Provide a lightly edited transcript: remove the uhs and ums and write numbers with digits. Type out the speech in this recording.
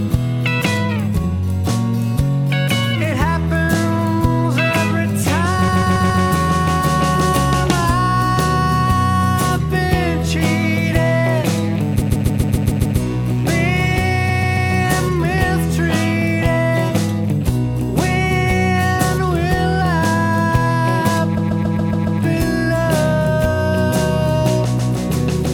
(no speech)